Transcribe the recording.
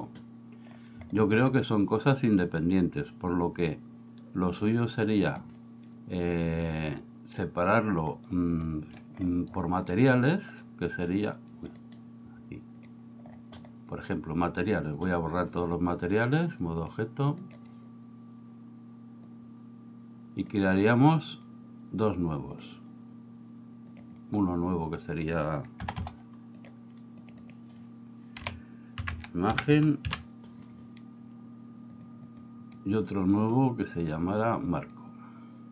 Yo creo que son cosas independientes, por lo que lo suyo sería separarlo por materiales, que sería aquí. Por ejemplo, materiales. Voy a borrar todos los materiales, modo objeto, y crearíamos dos nuevos. Uno nuevo que sería imagen y otro nuevo que se llamará marco.